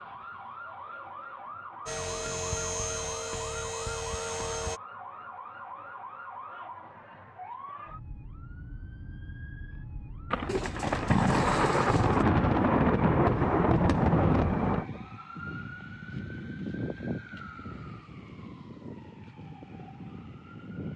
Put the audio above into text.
(no speech)